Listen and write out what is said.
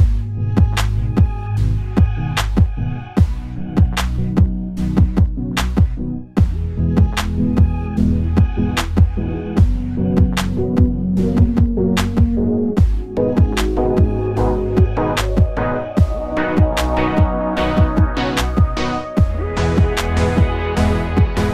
(no speech)